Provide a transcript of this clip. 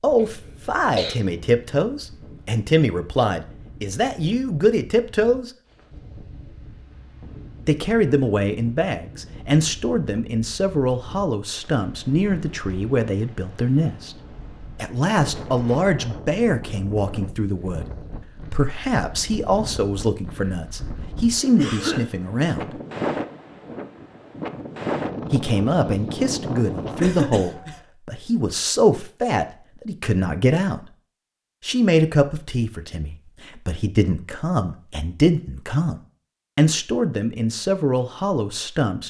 "Oh, fie, Timmy Tiptoes." And Timmy replied, "Is that you, Goody Tiptoes?" They carried them away in bags and stored them in several hollow stumps near the tree where they had built their nest. At last, a large bear came walking through the wood. Perhaps he also was looking for nuts. He seemed to be sniffing around. He came up and kissed Goody through the hole, but he was so fat that he could not get out. She made a cup of tea for Timmy, but he didn't come and stored them in several hollow stumps